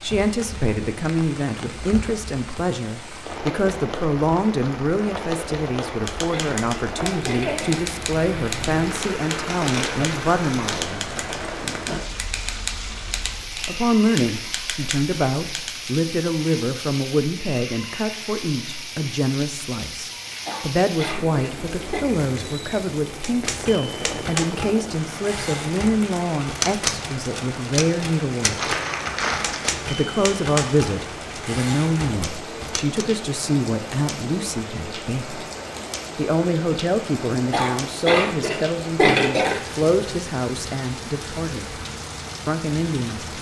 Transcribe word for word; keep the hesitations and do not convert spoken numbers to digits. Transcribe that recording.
She anticipated the coming event with interest and pleasure because the prolonged and brilliant festivities would afford her an opportunity to display her fancy and talent in buttermilk. Upon learning, she turned about, lifted a liver from a wooden peg, and cut for each a generous slice. The bed was white, but the pillows were covered with pink silk and encased in slips of linen lawn exquisite with rare needlework. At the close of our visit, there were no more. She took us to see what Aunt Lucy had baked. The only hotel keeper in the town sold his kettles and pans, closed his house, and departed. Drunken Indians